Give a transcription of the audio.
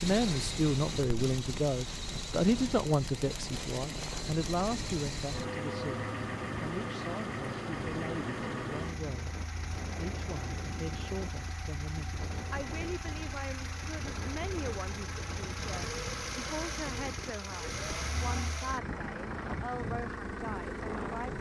The man was still not very willing to go, but he did not want to vex his wife, and at last he went back to the circle, on each side of us stood the ladies in one row, each one a head shorter than the next. I really believe I am as good as many a one who sits in the chair. She holds her head so high. One sad day, Earl Rohan died, and